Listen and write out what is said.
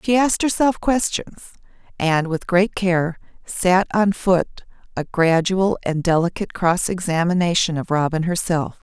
She asked herself questions, and with great care sat on foot a gradual and delicate cross-examination of Robin herself.